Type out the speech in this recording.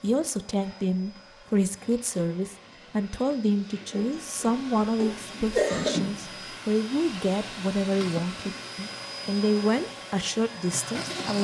He also thanked him for his good service and told him to choose some one of his possessions where he would get whatever he wanted. And they went a short distance